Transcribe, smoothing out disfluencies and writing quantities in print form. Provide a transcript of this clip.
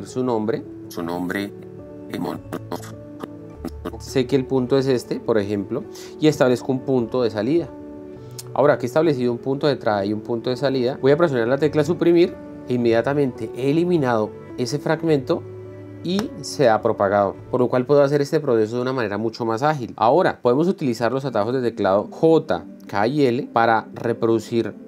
Su nombre. Sé que el punto es este, por ejemplo, y establezco un punto de salida. Ahora que he establecido un punto de entrada y un punto de salida, voy a presionar la tecla suprimir e inmediatamente he eliminado ese fragmento y se ha propagado, por lo cual puedo hacer este proceso de una manera mucho más ágil. Ahora podemos utilizar los atajos de teclado J, K y L para reproducir